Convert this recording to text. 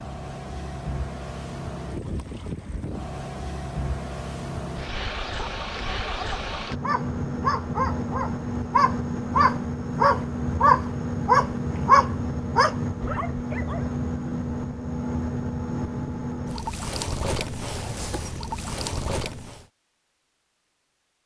(no speech)